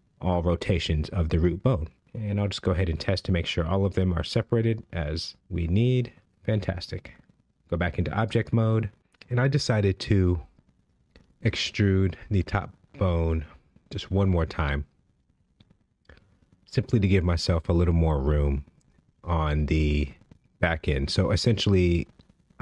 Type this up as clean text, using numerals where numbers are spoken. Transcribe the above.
all rotations of the root bone. And I'll just go ahead and test to make sure all of them are separated as we need. Fantastic. Go back into object mode, and I decided to extrude the top bone just one more time, simply to give myself a little more room on the back end. So essentially,